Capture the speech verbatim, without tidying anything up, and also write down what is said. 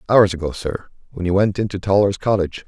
Hours ago, sir, when you went into Toller's cottage.